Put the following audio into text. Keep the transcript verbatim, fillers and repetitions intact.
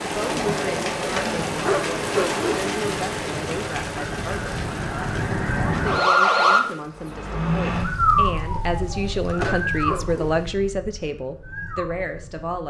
And, as is usual in countries where the luxuries of the table, the rarest of all